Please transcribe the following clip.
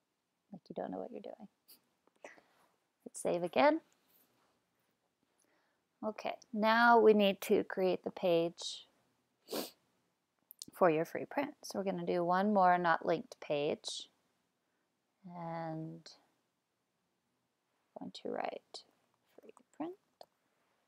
like you don't know what you're doing. Hit save again. Okay, now we need to create the page for your free print. So we're going to do one more not linked page, and I'm going to write free print.